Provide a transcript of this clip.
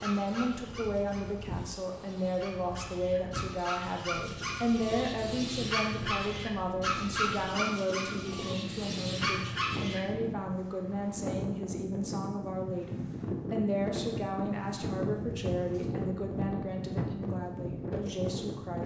And then they took the way under the castle, and there they lost the way that Sir Galahad rode. And there each of them departed from other, and Sir Gawaine rode till he came to a hermitage, and there he found the good man saying his evensong of Our Lady. And there Sir Gawaine asked harbour for charity, and the good man granted it him gladly, for Jesu Christ.